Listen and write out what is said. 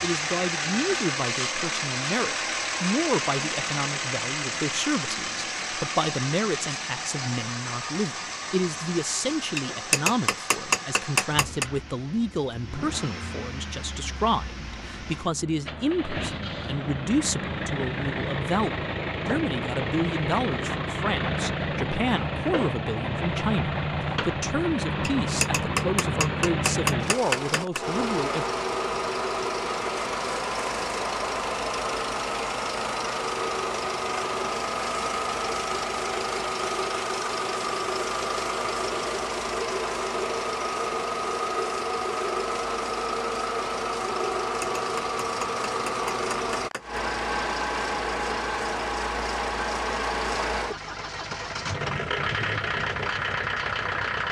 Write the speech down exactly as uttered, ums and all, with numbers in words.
It is guided neither by their personal merit, nor by the economic value of their services, but by the merits and acts of men not living. It is the essentially economic form, as contrasted with the legal and personal forms just described, because it is impersonal and reducible to a rule of value. Germany got a billion dollars from France, Japan a quarter of a billion from China. The terms of peace at the close of our Great Civil War were the most liberal ever.